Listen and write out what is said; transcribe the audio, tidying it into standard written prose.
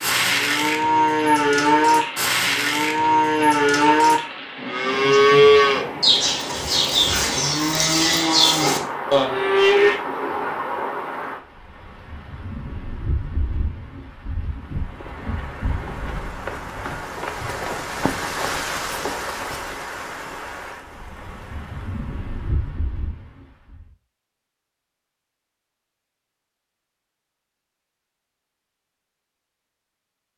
(no speech)